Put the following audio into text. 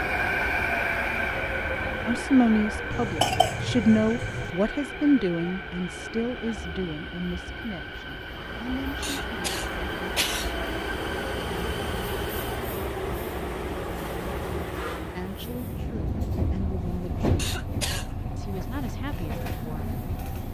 Parsimonious public should know what has been doing and still is doing in this connection. Actual truth and living the truth. He was not as happy as before.